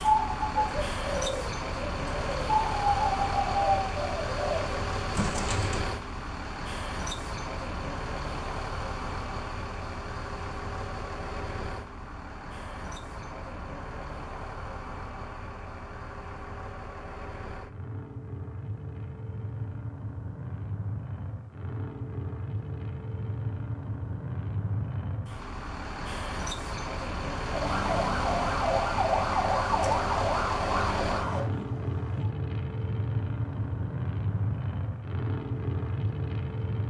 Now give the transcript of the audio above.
(no speech)